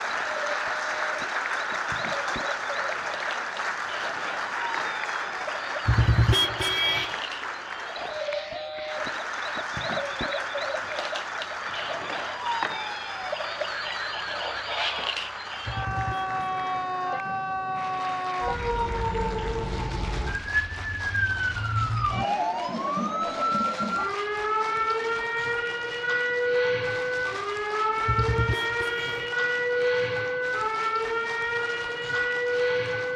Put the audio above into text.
(no speech)